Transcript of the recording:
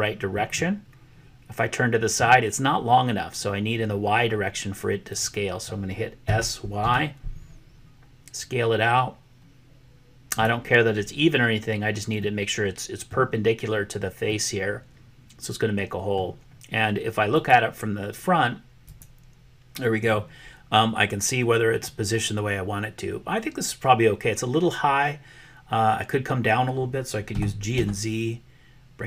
right direction. If I turn to the side, it's not long enough, so I need in the Y direction for it to scale. So I'm going to hit SY, scale it out. I don't care that it's even or anything, I just need to make sure it's perpendicular to the face here. So it's going to make a hole. And if I look at it from the front, there we go, I can see whether it's positioned the way I want it to. I think this is probably okay. It's a little high. I could come down a little bit, so I could use G and Z.